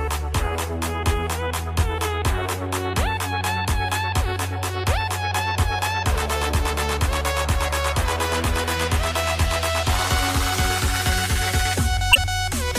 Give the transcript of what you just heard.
(no speech)